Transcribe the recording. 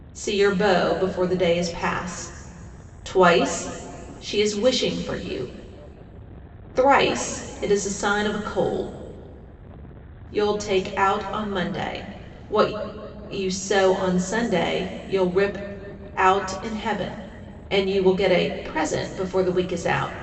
See your beau before the day is past. Twice, she is wishing for you. Thrice, it is a sign of a cold. You'll take out on Monday. What you sow on Sunday, you'll rip out in heaven, and you will get a present before the week is out.